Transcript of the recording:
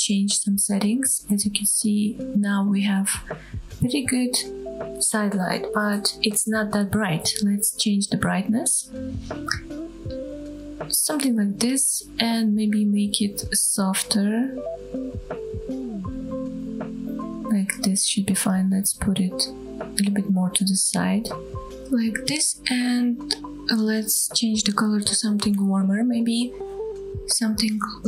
change some settings. As you can see, now we have pretty good side light, but it's not that bright. Let's change the brightness. Something like this, and maybe make it softer. Like this should be fine. Let's put it a little bit more to the side. Like this, and let's change the color to something warmer, maybe something